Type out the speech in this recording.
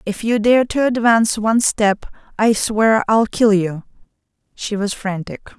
If you dare to advance one step, I swear I'll kill you." She was frantic.